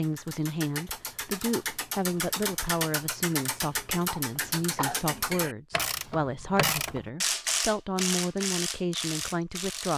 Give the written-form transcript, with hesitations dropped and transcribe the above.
things was in hand, the Duke, having but little power of assuming a soft countenance and using soft words, while his heart was bitter, felt on more than one occasion inclined to withdraw